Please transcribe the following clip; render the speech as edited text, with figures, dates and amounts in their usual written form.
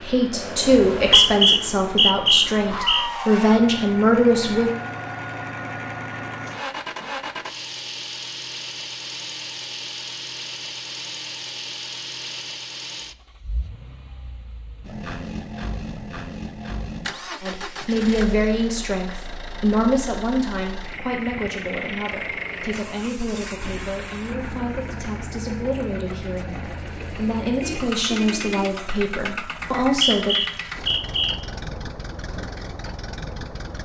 Hate, too, expends itself without restraint. Revenge and murderous may be a varying strength, enormous at one time, quite negligible at another. Take up any political paper, and you will find that the text is obliterated here and there, and that in its place shimmers the light of the paper. Also, that